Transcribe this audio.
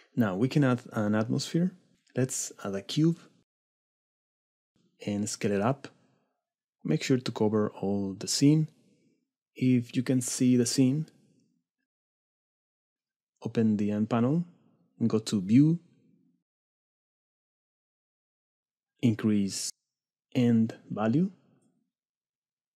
Now we can add an atmosphere. Let's add a cube and scale it up. Make sure to cover all the scene. If you can see the scene, open the End panel and go to View, increase End value,